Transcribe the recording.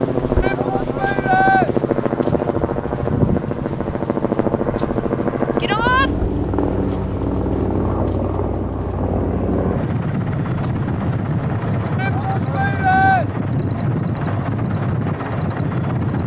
(no speech)